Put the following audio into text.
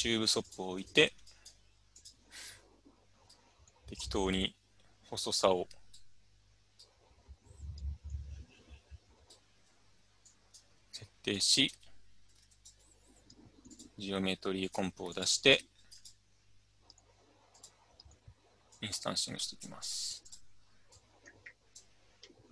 チューブソップを置いて、適当に細さを設定し、ジオメトリーコンプを出して、インスタンシングしていきます。